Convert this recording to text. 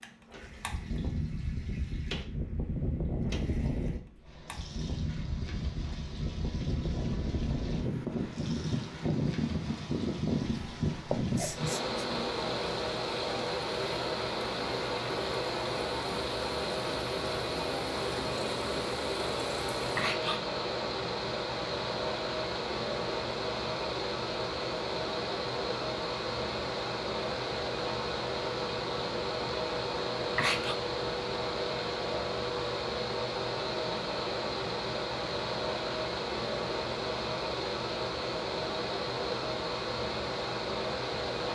(no speech)